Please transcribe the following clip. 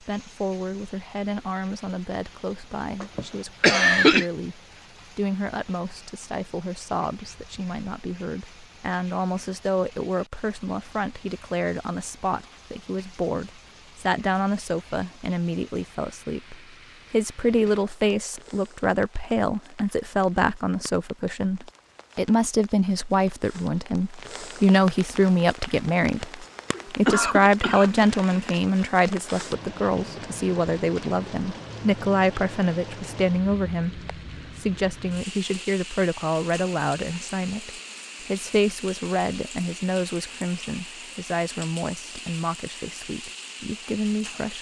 bent forward with her head and arms on the bed close by. She was crying bitterly, doing her utmost to stifle her sobs that she might not be heard. And, almost as though it were a personal affront, he declared on the spot that he was bored, sat down on the sofa, and immediately fell asleep. His pretty little face looked rather pale as it fell back on the sofa cushion. It must have been his wife that ruined him. You know he threw me up to get married. It described how a gentleman came and tried his luck with the girls to see whether they would love him. Nikolai Parfenovitch was standing over him, suggesting that he should hear the protocol read aloud and sign it. His face was red and his nose was crimson. His eyes were moist and mawkishly sweet. "You've given me fresh